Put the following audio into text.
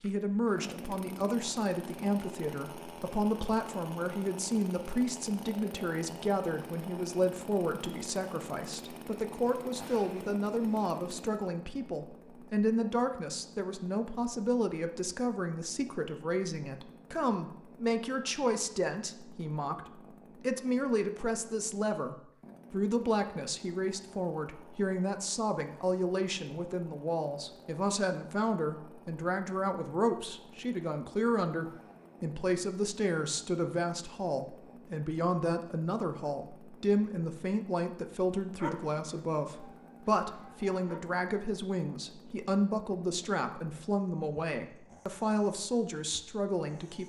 He had emerged upon the other side of the amphitheater, upon the platform where he had seen the priests and dignitaries gathered when he was led forward to be sacrificed. But the court was filled with another mob of struggling people, and in the darkness there was no possibility of discovering the secret of raising it. "Come, make your choice, Dent," he mocked. "It's merely to press this lever." Through the blackness he raced forward, hearing that sobbing ululation within the walls. "If us hadn't found her and dragged her out with ropes, she'd have gone clear under." In place of the stairs stood a vast hall, and beyond that another hall, dim in the faint light that filtered through the glass above. But, feeling the drag of his wings, he unbuckled the strap and flung them away. A file of soldiers struggling to keep